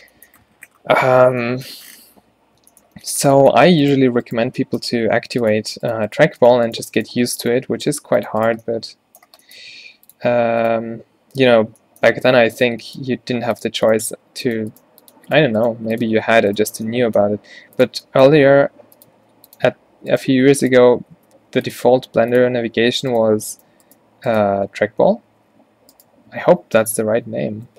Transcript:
So I usually recommend people to activate trackball and just get used to it, which is quite hard, but you know, back then I think you didn't have the choice to, I don't know, maybe you had it, just knew about it. But earlier, a few years ago, the default Blender navigation was trackball. I hope that's the right name.